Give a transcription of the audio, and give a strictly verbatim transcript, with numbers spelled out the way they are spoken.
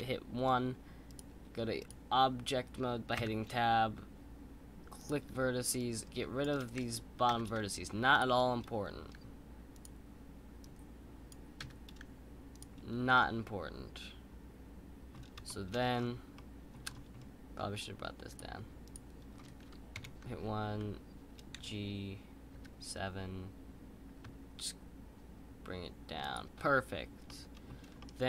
hit one, go to object mode by hitting tab, click vertices, get rid of these bottom vertices, not at all important. Not important. So then, probably should have brought this down. Hit one, G, seven, just bring it down. Perfect.